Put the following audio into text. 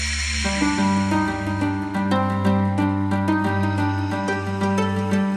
(no speech)